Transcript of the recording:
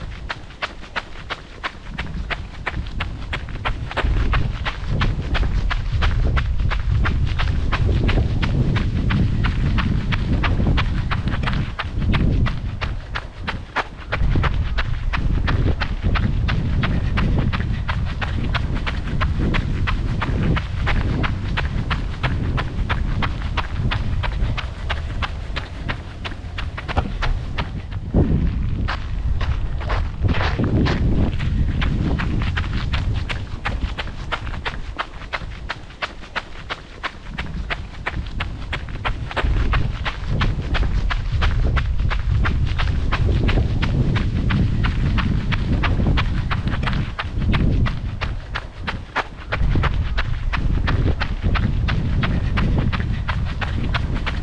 (no speech)